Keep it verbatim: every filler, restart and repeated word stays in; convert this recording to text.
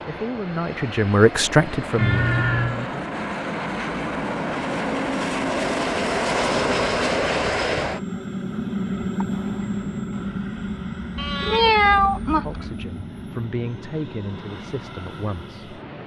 If all the nitrogen were extracted from the air, oxygen from being taken into the system at once.